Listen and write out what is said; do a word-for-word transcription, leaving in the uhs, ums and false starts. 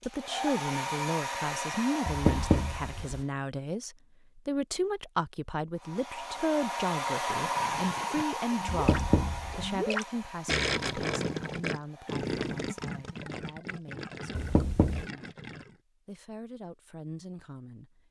But the children of the lower classes never learnt their catechism nowadays. They were too much occupied with literature, geography, and free and drawing. The shabby-looking passengers pacing up and down the platform outside and badly made us. They ferreted out friends in common,